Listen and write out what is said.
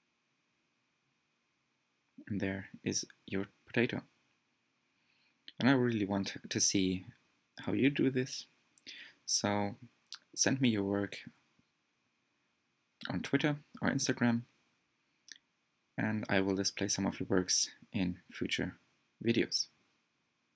And there is your potato. And I really want to see how you do this. So send me your work on Twitter or Instagram, and I will display some of your works in future videos.